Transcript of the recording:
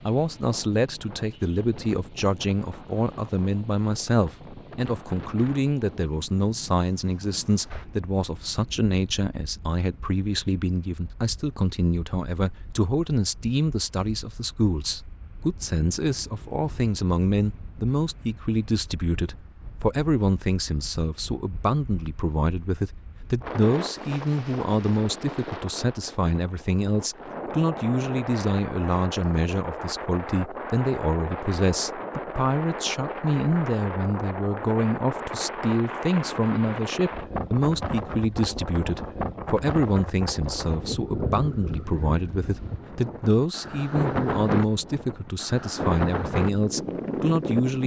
I was thus led to take the liberty of judging of all other men by myself, and of concluding that there was no science in existence that was of such a nature as I had previously been given. I still continued, however, to hold in esteem the studies of the schools. Good sense is, of all things among men, the most equally distributed, for everyone thinks himself so abundantly provided with it, that those even who are the most difficult to satisfy in everything else do not usually desire a larger measure of this quality than they already possess. The pirates shut me in there when they were going off to steal things from another ship. The most equally distributed, for everyone thinks himself so abundantly provided with it, that those even who are the most difficult to satisfy in everything else do not usually